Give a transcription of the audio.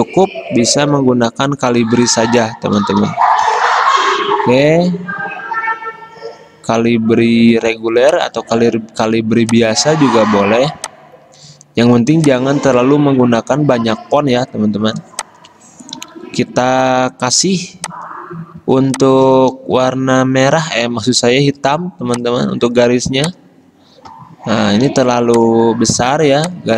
cukup bisa menggunakan Calibri saja teman-teman. Oke, Calibri reguler atau Calibri biasa juga boleh. Yang penting jangan terlalu menggunakan banyak font ya teman-teman. Kita kasih untuk warna merah, maksud saya hitam teman-teman, untuk garisnya. Nah, ini terlalu besar ya